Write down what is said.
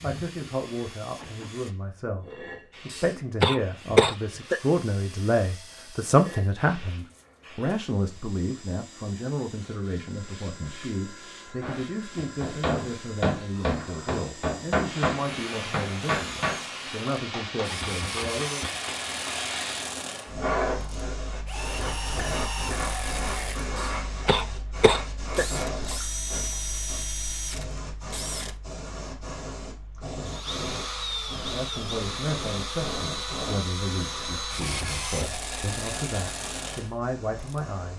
I took his hot water up to his room myself, expecting to hear, after this extraordinary delay, that something had happened. Rationalists believe that, from general consideration as to what can achieve, they can deduce the existence of this or that in the universe will, and these might be what's called invisible. So nothing can fail to say that they are invisible. Whether the leak is true or false. Then after that, in my wiping my eyes,